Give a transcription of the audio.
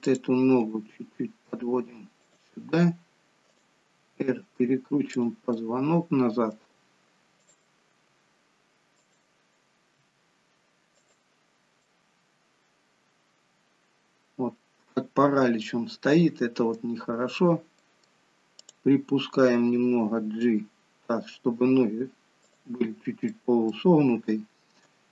эту ногу чуть-чуть подводим сюда. R, перекручиваем позвонок назад. Вот, как паралич он стоит, это вот нехорошо. Припускаем немного G, так, чтобы ноги были чуть-чуть полусогнутые.